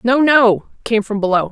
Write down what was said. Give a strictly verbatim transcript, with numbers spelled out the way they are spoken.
No, no, came from below.